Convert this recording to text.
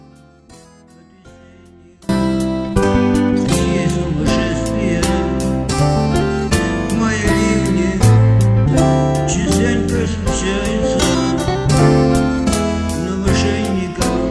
(no speech)